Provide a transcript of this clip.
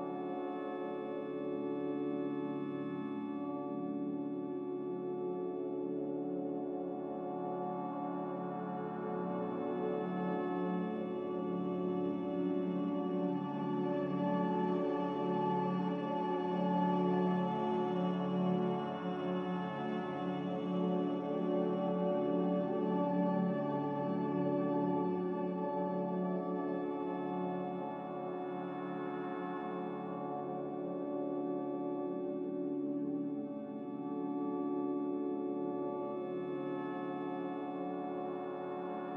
(no speech)